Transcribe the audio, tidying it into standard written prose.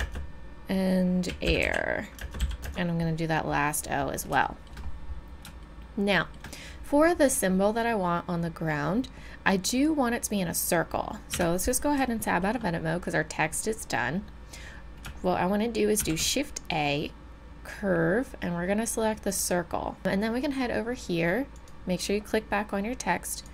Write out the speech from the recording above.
and air. And I'm going to do that last O as well. Now, for the symbol that I want on the ground, I do want it to be in a circle. So let's just go ahead and tab out of edit mode because our text is done. What I want to do is do Shift A, curve, and we're going to select the circle. And then we can head over here, make sure you click back on your text,